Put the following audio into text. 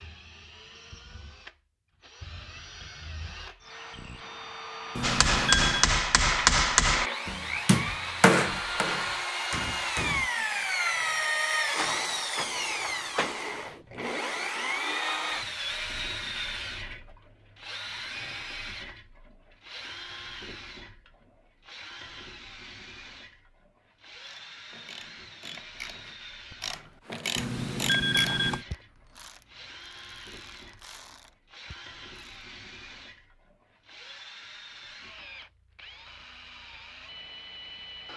(no speech)